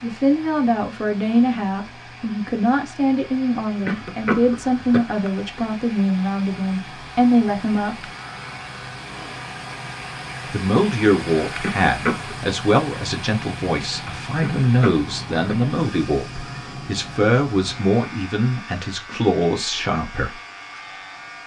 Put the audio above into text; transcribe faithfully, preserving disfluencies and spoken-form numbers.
He then held out for a day and a half, when he could not stand it any longer, and did something or other which brought the room round again, and they let him up. The Mouldiwarp had, as well as a gentle voice, a finer nose than the Mouldiwarp. His fur was more even, and his claws sharper.